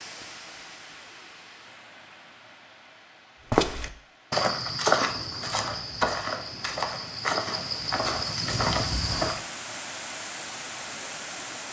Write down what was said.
(no speech)